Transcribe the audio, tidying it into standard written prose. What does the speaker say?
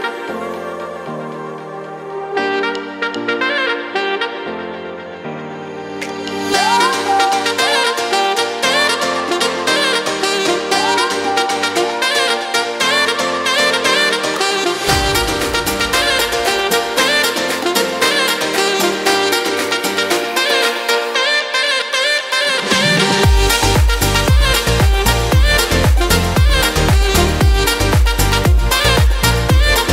(no speech)